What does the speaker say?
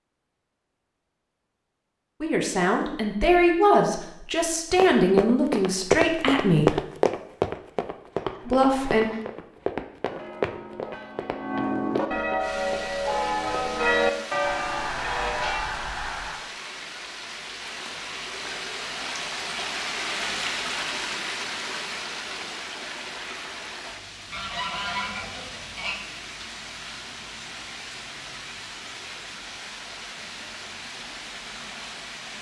Weird sound, and there he was, just standing and looking straight at me. Bluff and...